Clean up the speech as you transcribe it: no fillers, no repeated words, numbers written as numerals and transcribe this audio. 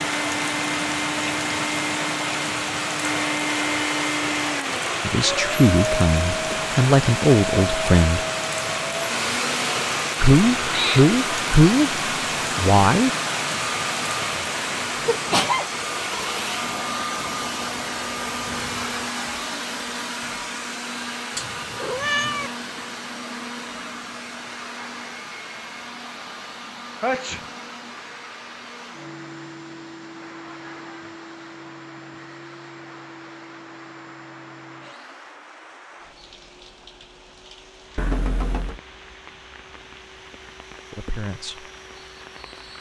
It is truly kind, and like an old friend. Who? Why? Hutch! Appearance.